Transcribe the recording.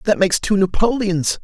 That makes 2 Napoleons.